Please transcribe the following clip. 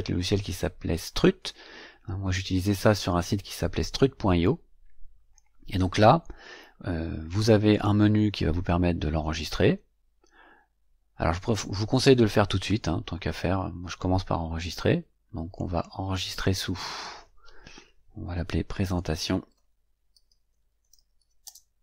logiciel qui s'appelait Strut. Moi j'utilisais ça sur un site qui s'appelait strut.io. Et donc là, vous avez un menu qui va vous permettre de l'enregistrer. Alors je vous conseille de le faire tout de suite, tant qu'à faire. Moi je commence par enregistrer. Donc on va enregistrer sous, on va l'appeler présentation.